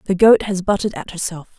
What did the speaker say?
The goat has butted at herself.